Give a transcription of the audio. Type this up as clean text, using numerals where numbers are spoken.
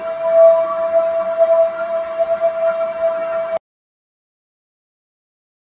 (no speech)